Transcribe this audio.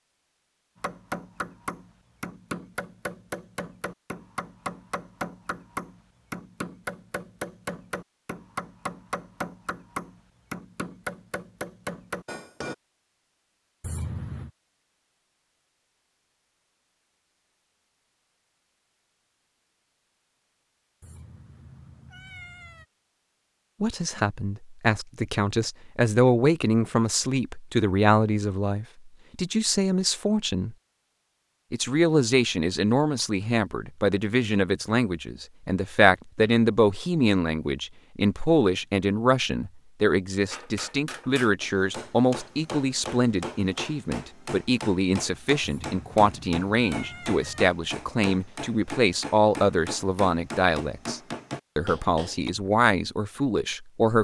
"What has happened?" asked the Countess, as though awakening from a sleep to the realities of life. "Did you say a misfortune?" Its realization is enormously hampered by the division of its languages and the fact that in the Bohemian language, in Polish and in Russian, there exist distinct literatures almost equally splendid in achievement, but equally insufficient in quantity and range to establish a claim to replace all other Slavonic dialects. Whether her policy is wise or foolish, or her